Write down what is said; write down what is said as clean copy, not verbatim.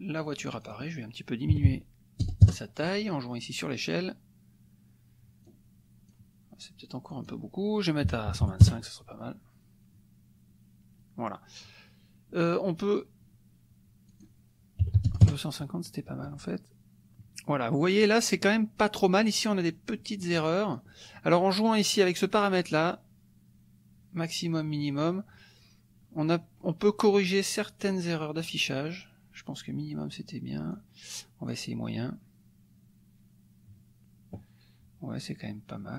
la voiture apparaît. Je vais un petit peu diminuer sa taille en jouant ici sur l'échelle. C'est peut-être encore un peu beaucoup. Je vais mettre à 125, ça sera pas mal. Voilà. On peut... 250, c'était pas mal en fait. Voilà, vous voyez là, c'est quand même pas trop mal. Ici, on a des petites erreurs. Alors, en jouant ici avec ce paramètre-là, maximum, minimum, on peut corriger certaines erreurs d'affichage. Je pense que minimum, c'était bien. On va essayer moyen. Ouais, c'est quand même pas mal.